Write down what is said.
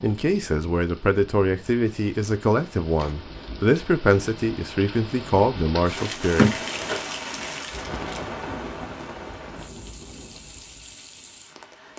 In cases where the predatory activity is a collective one, this propensity is frequently called the martial spirit.